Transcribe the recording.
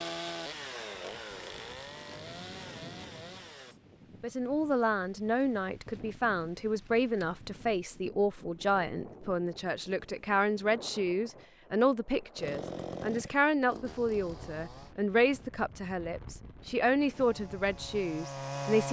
But in all the land no knight could be found who was brave enough to face the awful giant. People in the church looked at Karen's red shoes and all the pictures, and as Karen knelt before the altar and raised the cup to her lips, she only thought of the red shoes, and they